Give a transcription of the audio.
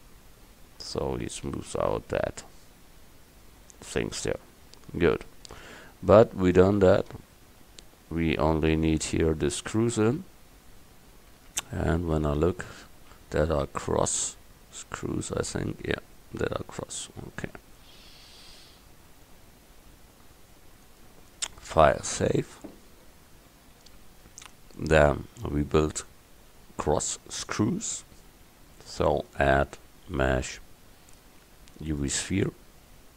So he smooths out that things there. Good. But we done that. We only need here the screws in. And when I look, that are cross screws, I think. Yeah, that are cross. Okay. File save. Then we build cross screws. So add mesh UV sphere